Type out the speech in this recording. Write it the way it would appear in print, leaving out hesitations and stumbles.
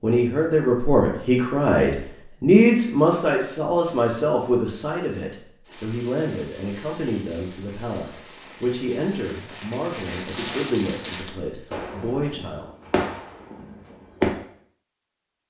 When he heard their report, he cried, "Needs must I solace myself with a sight of it." So he landed and accompanied them to the palace, which he entered, marveling at the goodliness of the place. Boy child.